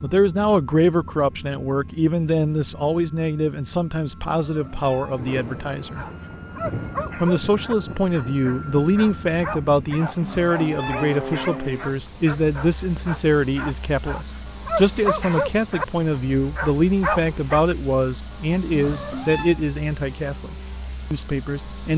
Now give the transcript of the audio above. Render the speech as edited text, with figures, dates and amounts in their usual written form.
But there is now a graver corruption at work even than this always negative and sometimes positive power of the advertiser. From the socialist point of view, the leading fact about the insincerity of the great official papers is that this insincerity is capitalist. Just as from a Catholic point of view, the leading fact about it was, and is, that it is anti-Catholic newspapers, and